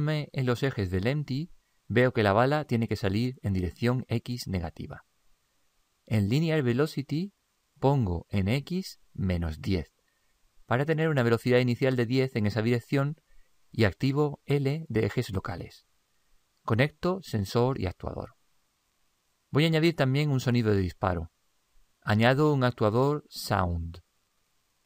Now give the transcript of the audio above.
En los ejes del empty veo que la bala tiene que salir en dirección X negativa. En linear velocity pongo en X menos 10 para tener una velocidad inicial de 10 en esa dirección y activo L de ejes locales. Conecto sensor y actuador. Voy a añadir también un sonido de disparo. Añado un actuador sound.